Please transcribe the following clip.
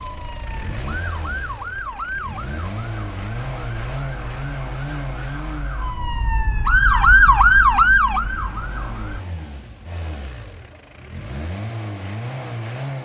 (no speech)